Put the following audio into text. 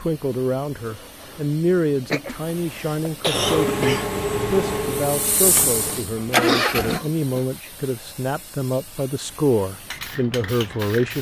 twinkled around her, and myriads of tiny shining crustaceans whisked about so close to her nose that at any moment she could have snapped them up by the score into her voracious